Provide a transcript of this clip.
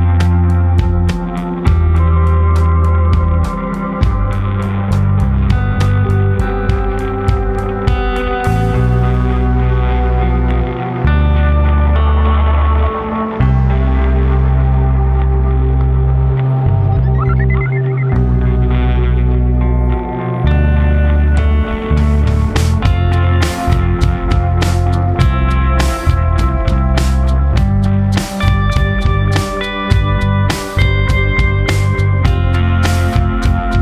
(no speech)